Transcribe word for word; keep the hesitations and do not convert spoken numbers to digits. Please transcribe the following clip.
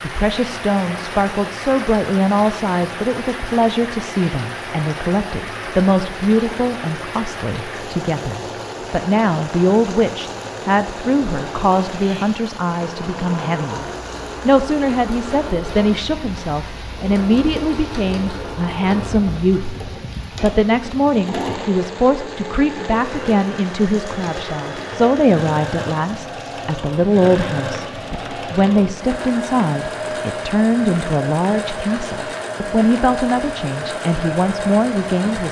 The precious stones sparkled so brightly on all sides that it was a pleasure to see them, and they collected the most beautiful and costly together. But now the old witch had through her caused the hunter's eyes to become heavy. No sooner had he said this than he shook himself and immediately became a handsome youth. But the next morning he was forced to creep back again into his crab shell. So they arrived at last at the little old house. When they stepped inside, it turned into a large castle. When he felt another change, and he once more regained his